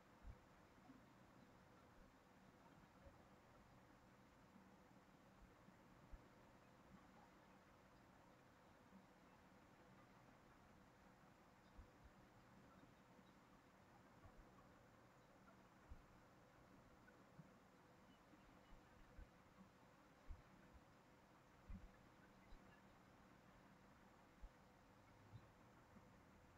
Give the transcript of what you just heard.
(no speech)